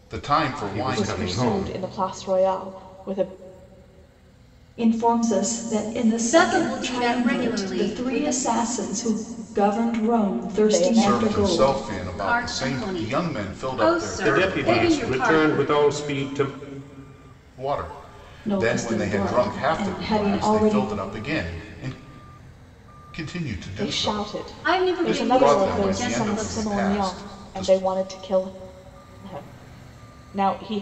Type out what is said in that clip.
The time for wine coming home in the Place Royale with a informs us that in the second triumvirate, the three assassins who governed Rome thirsting after gold. Himself in about the same young men filled up their deputies returned with all speed to water. Then when they had drunk half the glass, they filled it up again and continued to do so. They shouted. I've never been another one of those similar Lyon, and they wanted to kill him. Now he